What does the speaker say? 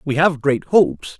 We have great hopes